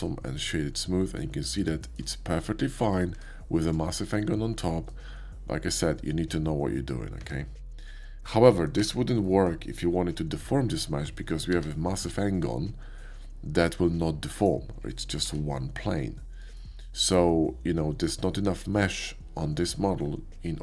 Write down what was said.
and shaded smooth, and you can see that it's perfectly fine with a massive angle on top. Like I said, you need to know what you're doing, okay? However, this wouldn't work if you wanted to deform this mesh, because we have a massive angle that will not deform. It's just one plane. So, you know, there's not enough mesh on this model in